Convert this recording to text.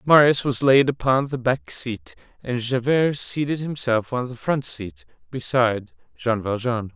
Marius was laid upon the back seat, and Javert seated himself on the front seat beside Jean Valjean.